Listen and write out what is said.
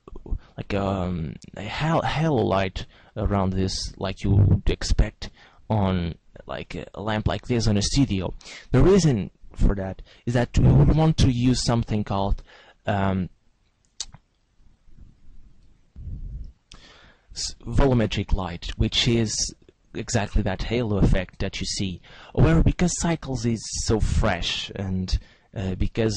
a halo light around this, like you would expect on like a lamp like this on a studio. The reason for that is that we would want to use something called volumetric light, which is exactly that halo effect that you see. However, because Cycles is so fresh, and because